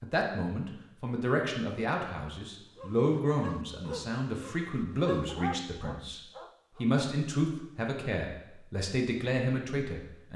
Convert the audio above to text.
At that moment, from the direction of the outhouses, low groans and the sound of frequent blows reached the prince. He must in truth have a care, lest they declare him a traitor,